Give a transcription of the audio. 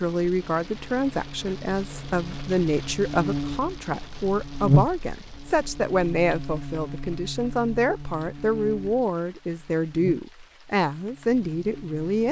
naturally regard the transaction as of the nature of a contract or a bargain, such that when they have fulfilled the conditions on their part, the reward is their due, as indeed it really